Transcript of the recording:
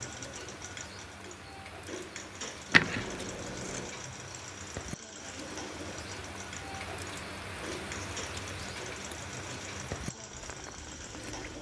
(no speech)